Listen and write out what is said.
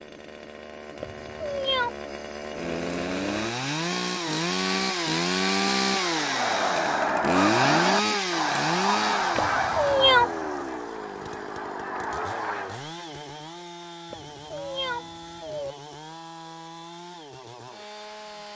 (no speech)